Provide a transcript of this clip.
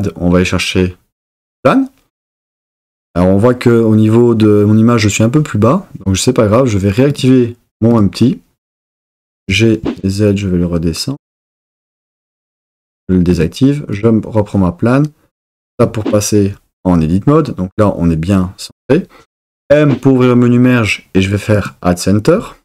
On va aller chercher plan. Alors on voit que au niveau de mon image, je suis un peu plus bas, donc c'est pas grave, je vais réactiver mon empty. G et Z, je vais le redescendre. Je le désactive, je reprends ma plane. Ça pour passer en edit mode, donc là on est bien centré. M pour ouvrir le menu merge et je vais faire add center.